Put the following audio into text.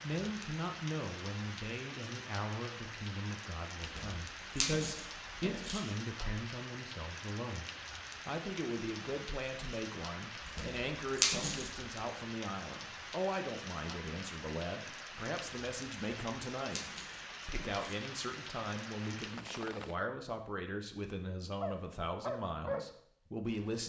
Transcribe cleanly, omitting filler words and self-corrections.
Men cannot know when the day and the hour of the kingdom of God will come, because its coming depends on themselves alone. I think it would be a good plan to make one and anchor it some distance out from the island. Oh, I don't mind it, answered the lad. Perhaps the message may come tonight. Pick out any certain time when we can be sure that wireless operators within a zone of 1,000 miles will be listening